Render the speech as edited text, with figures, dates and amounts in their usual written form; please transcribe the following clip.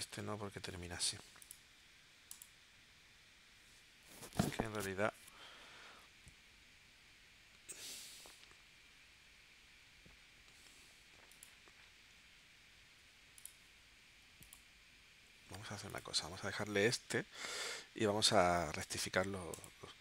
Este no, porque termina así. Que en realidad vamos a hacer una cosa, vamos a dejarle este y vamos a rectificar los